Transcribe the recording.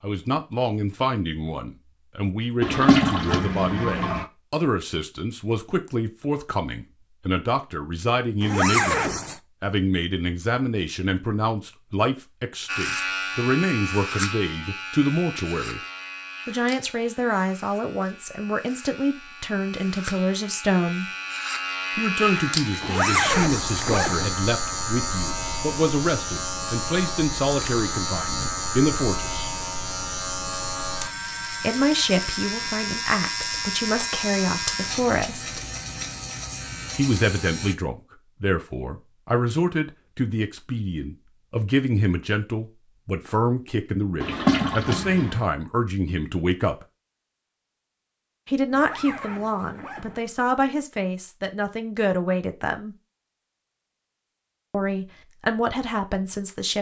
I was not long in finding one, and we returned to where the body lay. Other assistance was quickly forthcoming, and a doctor residing in the neighborhood, having made an examination and pronounced life extinct, the remains were conveyed to the mortuary. The giants raised their eyes all at once and were instantly turned into pillars of stone. He returned to Petersburg as soon as his daughter had left with you, but was arrested and placed in solitary confinement in the fortress. In my ship you will find an axe, which you must carry off to the forest. He was evidently drunk. Therefore, I resorted to the expedient of giving him a gentle but firm kick in the ribs, at the same time urging him to wake up. He did not keep them long, but they saw by his face that nothing good awaited them. And what had happened since the ship